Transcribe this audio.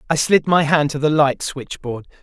I slid my hand to the light switchboard,